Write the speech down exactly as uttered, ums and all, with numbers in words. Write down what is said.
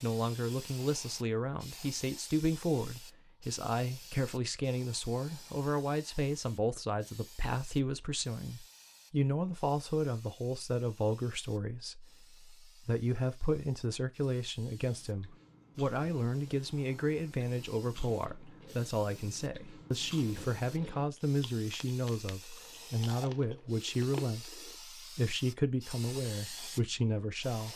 No longer looking listlessly around, he sat stooping forward, his eye carefully scanning the sword over a wide space on both sides of the path he was pursuing. You know the falsehood of the whole set of vulgar stories that you have put into circulation against him. What I learned gives me a great advantage over Powart, that's all I can say. But she, for having caused the misery she knows of, and not a whit would she relent, if she could become aware, which she never shall,